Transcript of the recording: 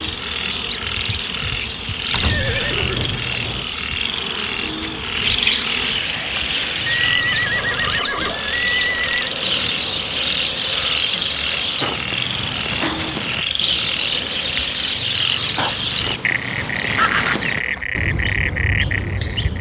(no speech)